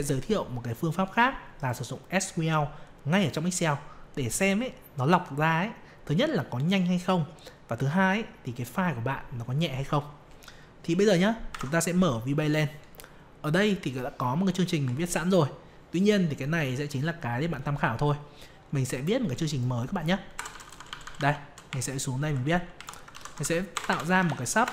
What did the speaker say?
giới thiệu một cái phương pháp khác là sử dụng SQL ngay ở trong Excel để xem nó lọc ra thứ nhất là có nhanh hay không, và thứ hai thì cái file của bạn nó có nhẹ hay không. Thì bây giờ nhá, chúng ta sẽ mở VBase lên. Ở đây thì đã có một cái chương trình mình viết sẵn rồi. Tuy nhiên thì cái này sẽ chính là cái để bạn tham khảo thôi. Mình sẽ viết một cái chương trình mới các bạn nhé. Đây, mình sẽ xuống đây mình viết. Mình sẽ tạo ra một cái sub